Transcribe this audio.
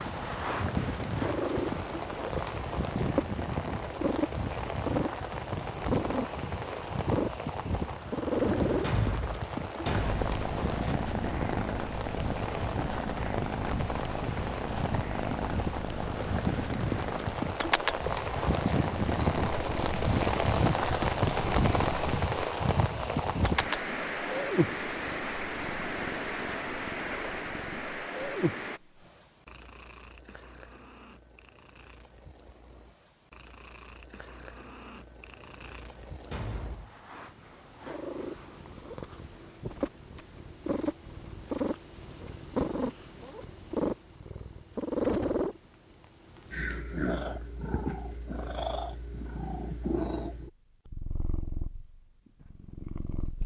(no speech)